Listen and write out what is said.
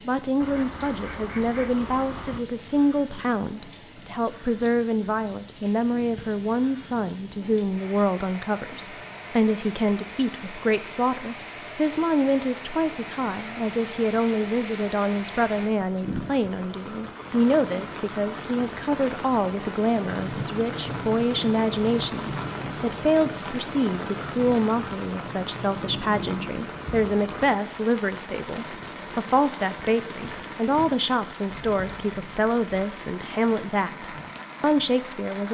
But England's budget has never been ballasted with a single pound to help preserve inviolate the memory of her one son to whom the world uncovers. And if he can defeat with great slaughter, his monument is twice as high as if he had only visited on his brother man a plain undoing. We know this because he has covered all with the glamour of his rich, boyish imagination that failed to perceive the cruel mockery of such selfish pageantry. There's a Macbeth livery stable, a Falstaff bakery, and all the shops and stores keep Othello this and Hamlet that. John Shakespeare was